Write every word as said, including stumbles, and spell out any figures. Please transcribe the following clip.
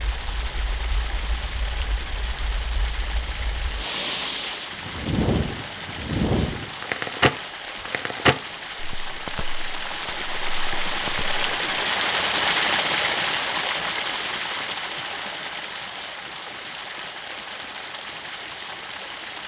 (no speech)